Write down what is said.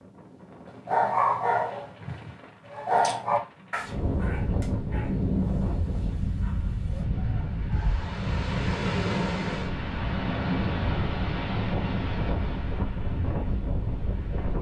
(no speech)